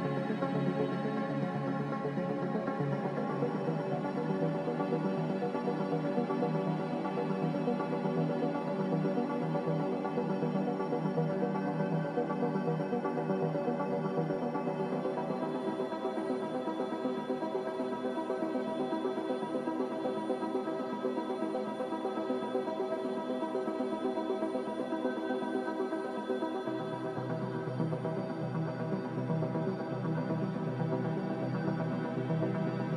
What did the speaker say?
(no speech)